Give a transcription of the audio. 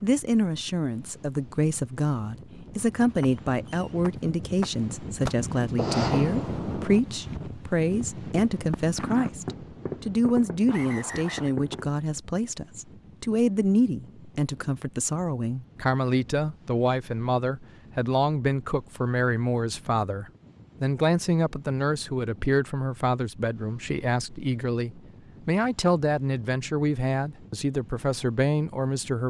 This inner assurance of the grace of God is accompanied by outward indications such as gladly to hear, preach, praise, and to confess Christ, to do one's duty in the station in which God has placed us, to aid the needy, and to comfort the sorrowing. Carmelita, the wife and mother, had long been cook for Mary Moore's father. Then glancing up at the nurse who had appeared from her father's bedroom, she asked eagerly, "May I tell Dad an adventure we've had?" It was either Professor Bain or Mr.